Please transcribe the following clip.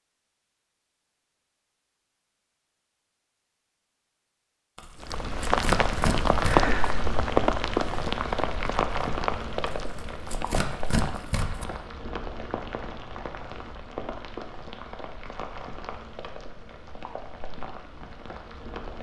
(no speech)